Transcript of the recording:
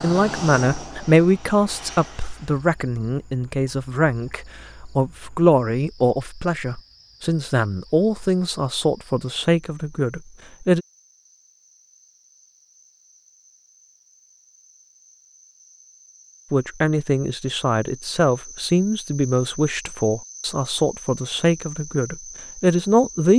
In like manner, may we cast up the reckoning in case of rank, of glory, or of pleasure. Since then, all things are sought for the sake of the good. Which anything is desired itself seems to be most wished for, are sought for the sake of the good. It is not these